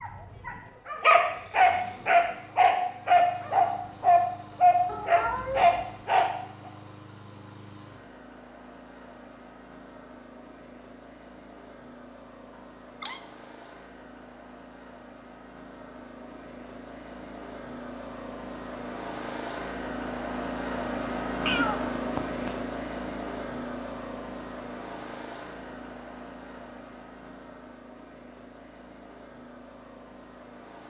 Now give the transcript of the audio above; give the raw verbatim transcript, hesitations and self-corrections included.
(no speech)